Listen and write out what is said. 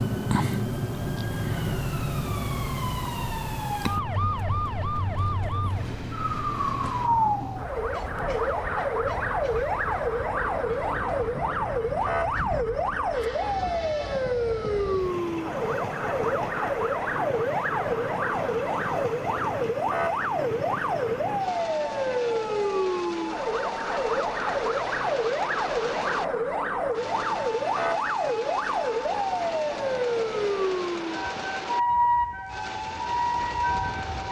(no speech)